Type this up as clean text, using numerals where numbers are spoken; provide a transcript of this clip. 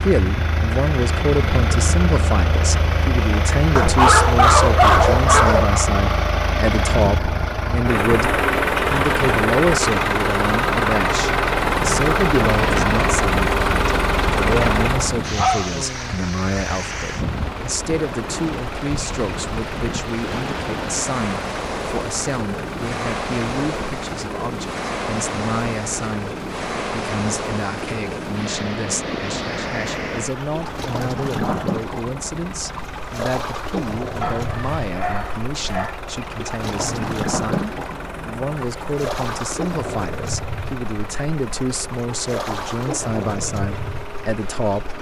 Clearly, one was called upon to simplify this. He would retain the two small circuit joints side by side at the top, and it would indicate the lower circuit with a line or dash. The circle below is not significant, but there are many circular figures in the Maya alphabet. Instead of the 2 or 3 strokes with which we indicate a sign for a sound, we have here rude pictures of objects, hence the Maya sign becomes an archaic mention this ###. Is it not another remarkable coincidence that the P in both Maya and Phoenician should contain the singular sign? One was called upon to simplify this. He would retain the 2 small circles joined side by side at the top